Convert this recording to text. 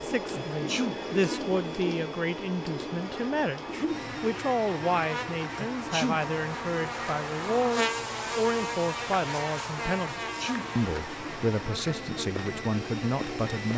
Sixthly, this would be a great inducement to marriage, which all wise nations have either encouraged by rewards or enforced by laws and penalties. With a persistency which one could not but admire.